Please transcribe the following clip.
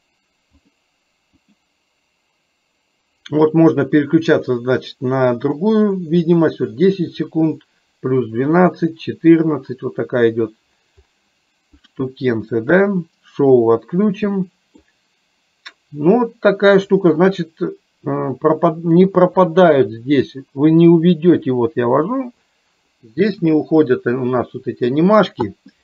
Вот можно переключаться, значит, на другую видимость. Вот 10 секунд, плюс 12, 14. Вот такая идет штукенция, да. Шоу отключим. Ну, вот такая штука, значит, не пропадают здесь. Вы не уведете, вот я вожу. Здесь не уходят у нас вот эти анимашки.